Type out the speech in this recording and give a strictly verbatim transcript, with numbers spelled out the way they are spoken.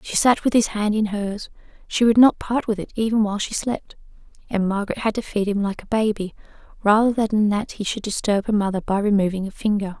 She sat with his hand in hers. She would not part with it even while she slept, and Margaret had to feed him like a baby, rather than that he should disturb her mother by removing a finger.